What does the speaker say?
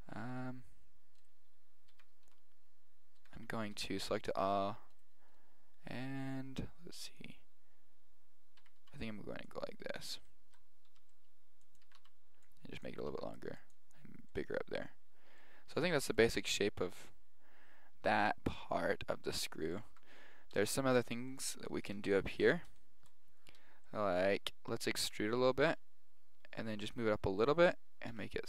I'm going to select and let's see. I think I'm going to go like this. And just make it a little bit longer and bigger up there. So I think that's the basic shape of that part of the screw. There's some other things that we can do up here. Like, let's extrude a little bit and then just move it up a little bit and make it